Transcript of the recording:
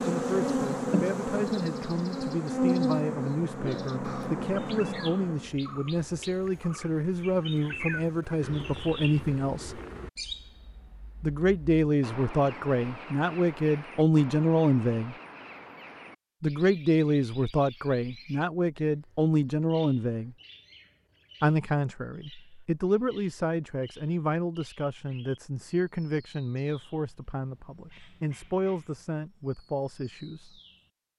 In the first place, if advertisement had come to be the standby of a newspaper, the capitalist owning the sheet would necessarily consider his revenue from advertisement before anything else. The great dailies were thought gray, not wicked, only general and vague. The great dailies were thought gray, not wicked, only general and vague. On the contrary, it deliberately sidetracks any vital discussion that sincere conviction may have forced upon the public, and spoils the scent with false issues.